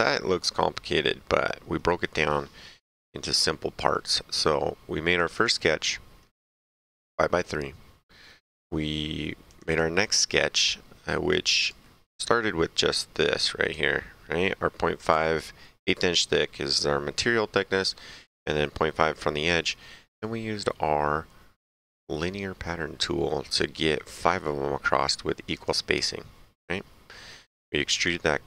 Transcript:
that looks complicated, but we broke it down into simple parts. So we made our first sketch 5x3. We made our next sketch, which started with just this right here, right? Our 0.5 1/8" thick is our material thickness, and then 0.5 from the edge. Then we used our linear pattern tool to get 5 of them across with equal spacing, right? We extruded that